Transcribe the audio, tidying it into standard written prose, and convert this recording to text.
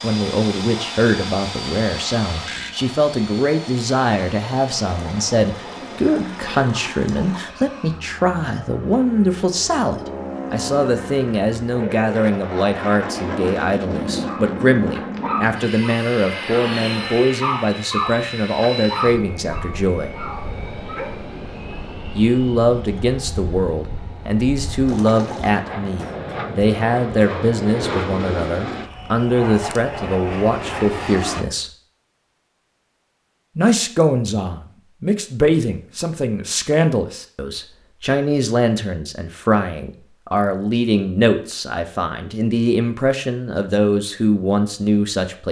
When the old witch heard about the rare sound, she felt a great desire to have some and said, "Good countrymen, let me try the wonderful salad." I saw the thing as no gathering of light hearts and gay idleness, but grimly, after the manner of poor men poisoned by the suppression of all their cravings after joy. You loved against the world, and these two loved at me. They had their business with one another, under the threat of a watchful fierceness. "Nice goings-on. Mixed bathing, something scandalous." Chinese lanterns and frying are leading notes, I find, in the impression of those who once knew such places.